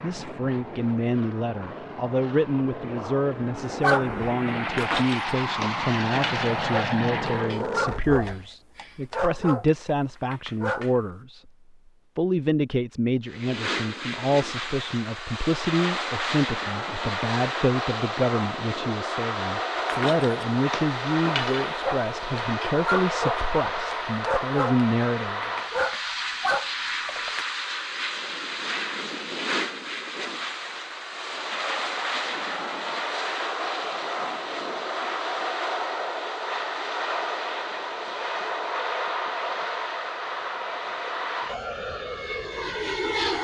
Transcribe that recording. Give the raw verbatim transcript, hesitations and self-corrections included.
This frank and manly letter, although written with the reserve necessarily belonging to a communication from an officer to his military superiors, expressing dissatisfaction with orders, fully vindicates Major Anderson from all suspicion of complicity or sympathy with the bad faith of the government which he was serving. The letter in which his views were expressed has been carefully suppressed in the partisan narrative.